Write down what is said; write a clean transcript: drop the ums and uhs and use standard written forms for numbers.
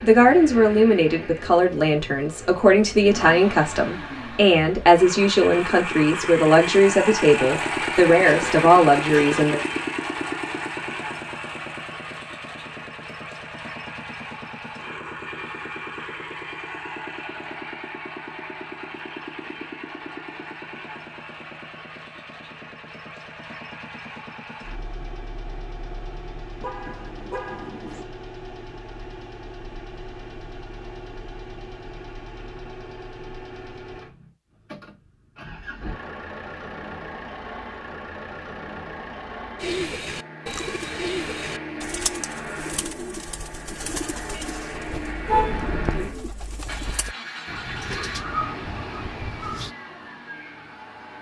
The gardens were illuminated with colored lanterns, according to the Italian custom, and, as is usual in countries where the luxuries of the table, the rarest of all luxuries in the